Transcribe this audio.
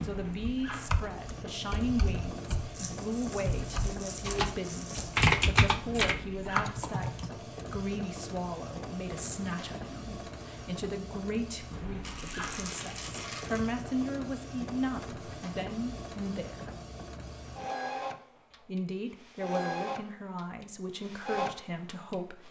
So the bee spread the shining wings and flew away to do as he was bidden. But before he was out of sight, a greedy swallow made a snatch at him, into the great grief of the princess. Her messenger was eaten up then and there. Indeed, there was a look in her eyes which encouraged him to hope